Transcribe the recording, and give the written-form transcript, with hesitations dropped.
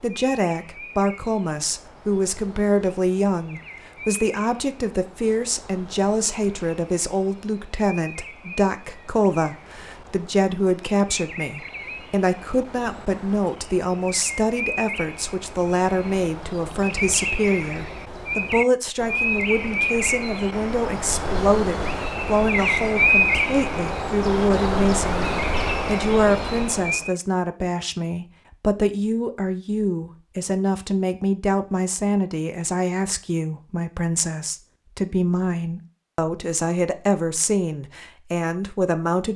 The Jeddak, Barcomas, who was comparatively young, was the object of the fierce and jealous hatred of his old lieutenant, Dak Kova, the Jed who had captured me, and I could not but note the almost studied efforts which the latter made to affront his superior. The bullet striking the wooden casing of the window exploded, blowing a hole completely through the wood and masonry. That you are a princess does not abash me, but that you are you is enough to make me doubt my sanity as I ask you, my princess, to be mine. Out as I had ever seen, and with a mounted